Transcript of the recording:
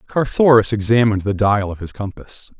Carthoris examined the dial of his compass.